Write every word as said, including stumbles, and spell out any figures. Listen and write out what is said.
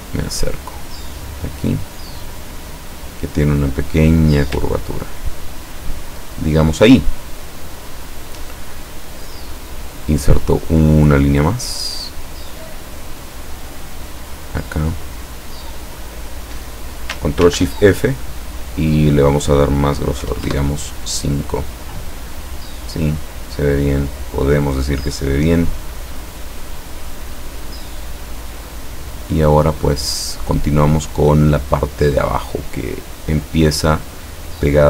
me acerco aquí, que tiene una pequeña curvatura, digamos ahí. Inserto una línea más acá, control shift F, y le vamos a dar más grosor, digamos cinco. Sí, se ve bien, podemos decir que se ve bien. Y ahora pues continuamos con la parte de abajo, que empieza pegada